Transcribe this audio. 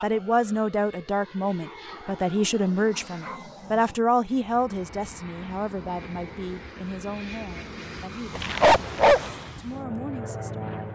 that it was no doubt a dark moment, but that he should emerge from it. But after all he held his destiny, however bad it might be, in his own hand, and he was master. "To morrow morning, sister."